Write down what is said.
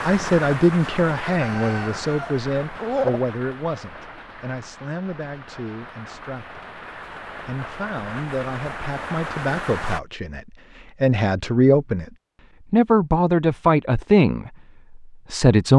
I said I didn't care a hang whether the soap was in or whether it wasn't, and I slammed the bag to and strapped it, and found that I had packed my tobacco pouch in it, and had to reopen it. Never bother to fight a thing. Set its own